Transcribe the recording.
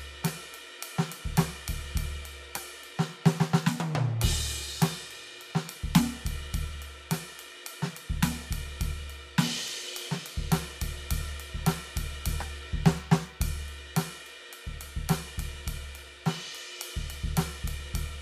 (no speech)